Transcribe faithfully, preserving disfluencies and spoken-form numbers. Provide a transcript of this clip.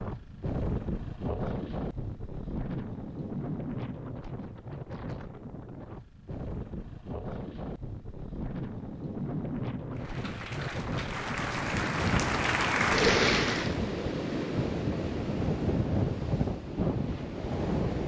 (no speech)